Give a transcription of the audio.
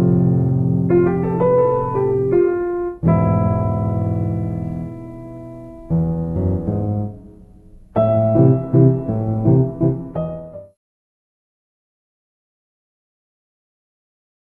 (no speech)